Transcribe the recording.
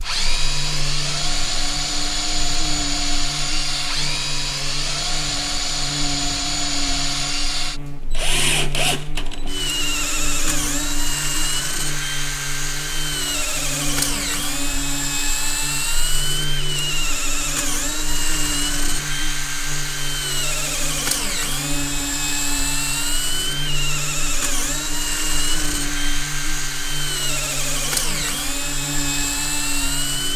(no speech)